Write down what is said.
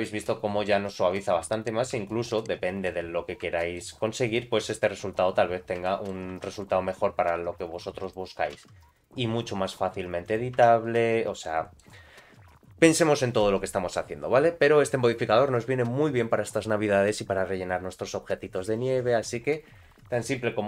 Habéis visto cómo ya nos suaviza bastante más e incluso, depende de lo que queráis conseguir, pues este resultado tal vez tenga un resultado mejor para lo que vosotros buscáis. Y mucho más fácilmente editable, o sea... Pensemos en todo lo que estamos haciendo, ¿vale? Pero este modificador nos viene muy bien para estas navidades y para rellenar nuestros objetitos de nieve, así que tan simple como